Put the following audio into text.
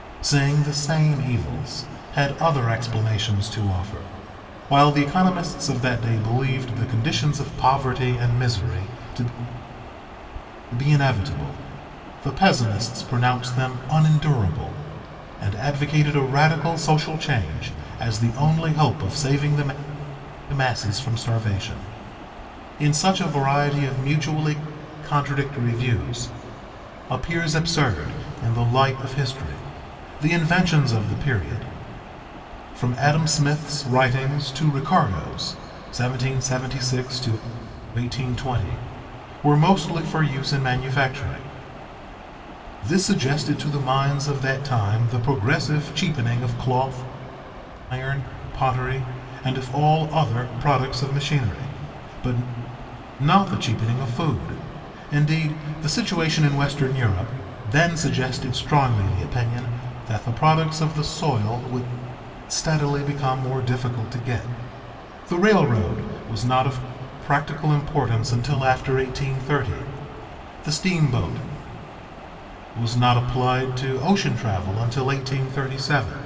saying the same evils had other explanations to offer. While the economists of that day believed the conditions of poverty and misery to be inevitable, the pessimists pronounced them unendurable, and advocated a radical social change as the only hope of saving the masses from starvation. In such a variety of mutually contradictory views appears absurd in the light of history the inventions of the period, from Adam Smith's writings to Ricardo's, 1776 to 1820, were mostly for use in manufacturing. This suggested to the minds of that time the progressive cheapening of cloth, iron, pottery, and of all other products of machinery, but not the cheapening of food. Indeed, the situation in Western Europe then suggested strongly the opinion that the products of the soil would steadily become more difficult to get. The railroad was not of practical importance until after 1830. The steamboat was not applied to ocean travel until 1837.